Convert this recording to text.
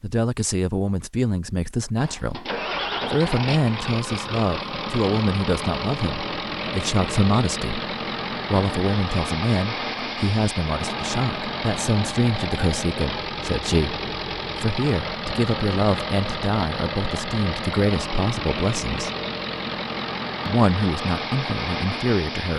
The delicacy of a woman's feelings makes this natural. For if a man tells his love to a woman who does not love him, it shocks her modesty. While if a woman tells a man, he has no modesty to shock. That sounds strange to the Corsican, said she. For here, to give up your love and to die are both esteemed the greatest possible blessings. One who is not infinitely inferior to her